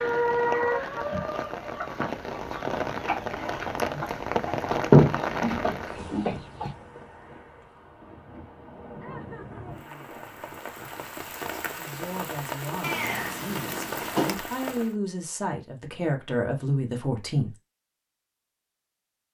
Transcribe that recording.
Entirely loses sight of the character of Louis XIV.